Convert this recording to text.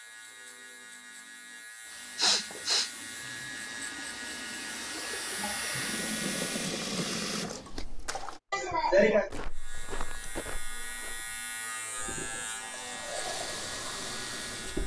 (no speech)